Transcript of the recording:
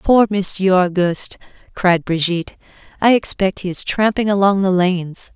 "Poor Monsieur Auguste," cried Brigitte. "I expect he is tramping along the lanes."